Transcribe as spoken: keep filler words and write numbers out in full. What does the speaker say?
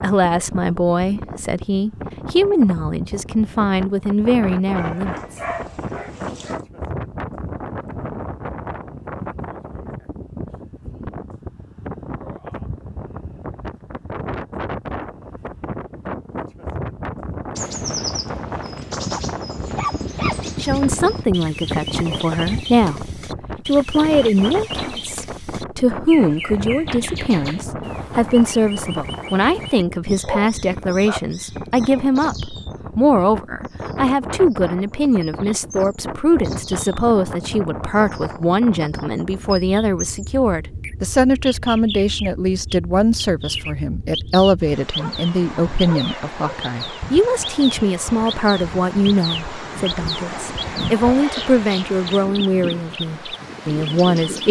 "Alas, my boy," said he, "human knowledge is confined within very narrow limits." Shown something like affection for her. Now, to apply it in your case, to whom could your disappearance have been serviceable? When I think of his past declarations, I give him up. Moreover, I have too good an opinion of Miss Thorpe's prudence to suppose that she would part with one gentleman before the other was secured. The senator's commendation at least did one service for him. It elevated him in the opinion of Hawkeye. "You must teach me a small part of what you know," said Goggins, "if only to prevent your growing weary of me. Being of one is